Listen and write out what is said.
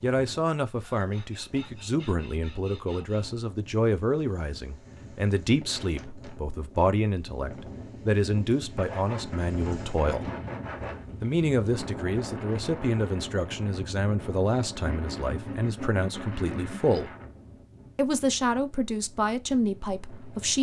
Yet I saw enough of farming to speak exuberantly in political addresses of the joy of early rising, and the deep sleep, both of body and intellect, that is induced by honest manual toil. The meaning of this decree is that the recipient of instruction is examined for the last time in his life and is pronounced completely full. It was the shadow produced by a chimney pipe of sheep